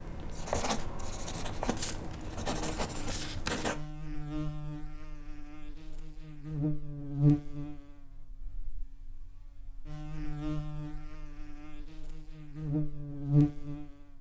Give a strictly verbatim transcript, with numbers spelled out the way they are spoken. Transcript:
(no speech)